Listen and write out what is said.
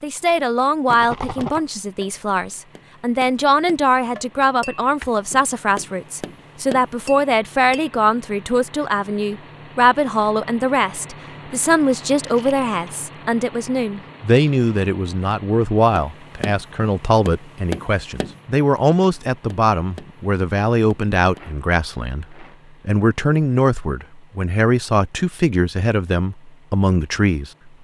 They stayed a long while picking bunches of these flowers, and then John and Dara had to grab up an armful of sassafras roots, so that before they had fairly gone through Toadstool Avenue, Rabbit Hollow and the rest, the sun was just over their heads, and it was noon. They knew that it was not worthwhile to ask Colonel Talbot any questions. They were almost at the bottom where the valley opened out in grassland, and were turning northward when Harry saw two figures ahead of them among the trees.